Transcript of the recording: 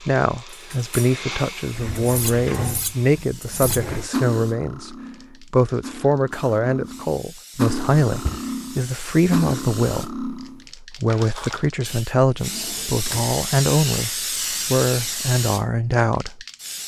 Now, as beneath the touches of warm rain, naked the subject of the snow remains, both of its former color and its cold, most highly is the freedom of the will, wherewith the creatures of intelligence, both all and only, were and are endowed.